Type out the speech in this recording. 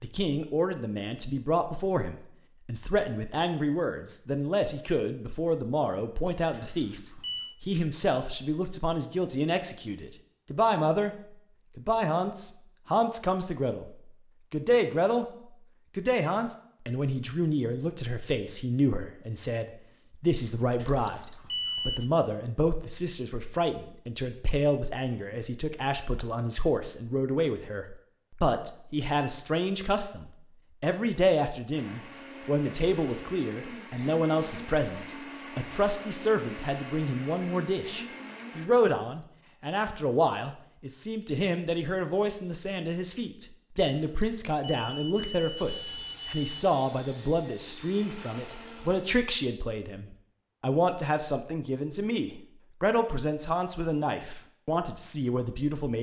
The king ordered the man to be brought before him, and threatened with angry words that unless he could before the morrow point out the thief, he himself should be looked upon as guilty and executed. "Good bye, mother." "Good bye, Hans." Hans comes to Gretel. "Good day, Gretel." "Good day, Hans." And when he drew near and looked at her face, he knew her, and said, "This is the right bride." But the mother and both the sisters were frightened, and turned pale with anger as he took Ashputtel on his horse and rode away with her. But he had a strange custom. Every day after dinner, when the table was cleared and no one else was present, a trusty servant had to bring him one more dish. He rode on, and after a while it seemed to him that he heard a voice in the sand at his feet. Then the Prince got down and looked at her foot, and he saw by the blood that streamed from it what a trick she had played him. "I want to have something given to me." Gretel presents Hans with a knife. He wanted to see where the beautiful maiden